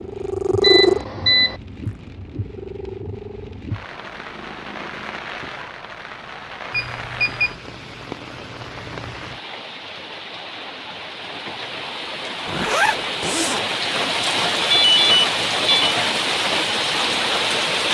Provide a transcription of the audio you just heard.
(no speech)